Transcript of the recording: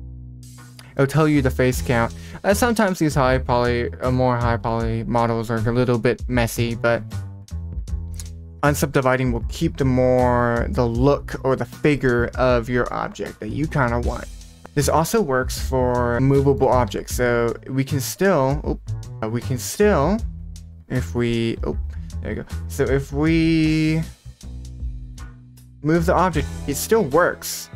It'll tell you the face count. Sometimes these more high poly models are a little bit messy, but unsubdividing will keep the look or the figure of your object that you kind of want. This also works for movable objects, so we can still, if we, there you go. So if we move the object, it still works.